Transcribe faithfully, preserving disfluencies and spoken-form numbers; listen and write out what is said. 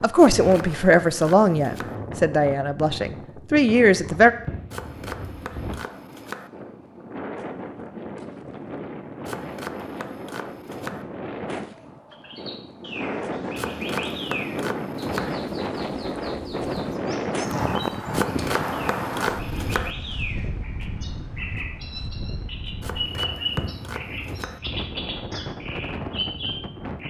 Of course it won't be for ever so long yet, said Diana, blushing. Three years at the very...